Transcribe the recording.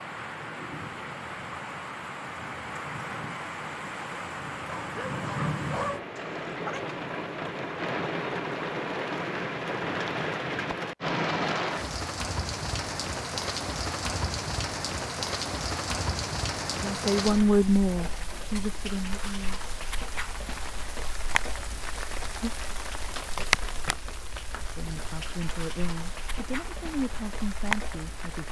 Say one word more. You whispered in your ear. Then you talk into her ear. But then every time you're talking fancy, like his